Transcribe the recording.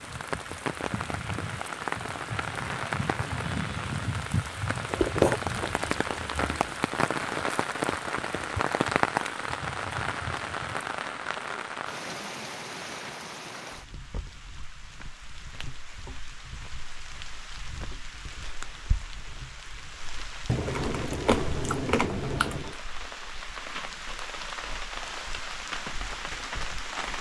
(no speech)